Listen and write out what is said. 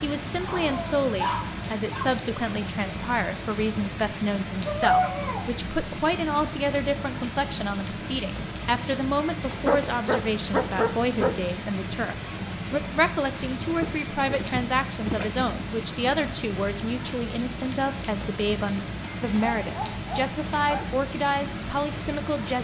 He was simply and solely, as it subsequently transpired for reasons best known to himself, which put quite an altogether different complexion on the proceedings, after the moment before his observations about boyhood days and the turf, recollecting 2 or 3 private transactions of his own, which the other 2 were as mutually innocent of as the babe of Meredith, jessified, orchidized, polysemical